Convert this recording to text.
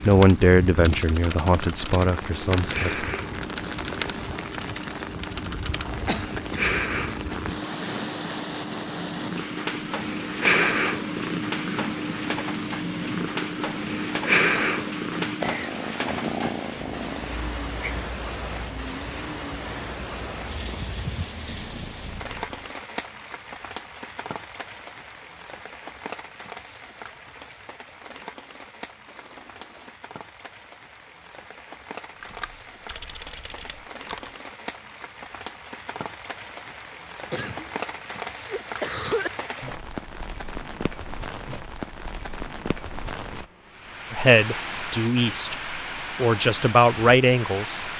No one dared to venture near the haunted spot after sunset. Head due east, or just about right angles,